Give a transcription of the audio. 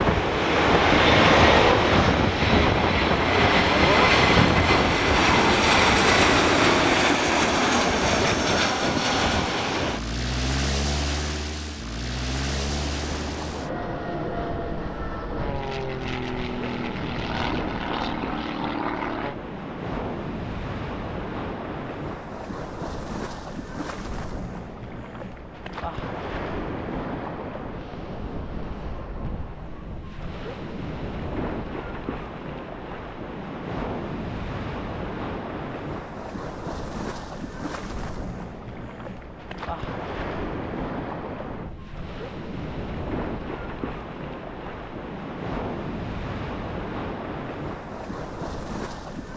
(no speech)